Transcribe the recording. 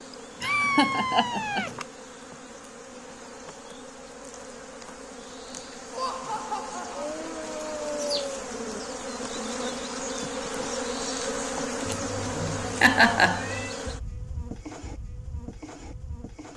(no speech)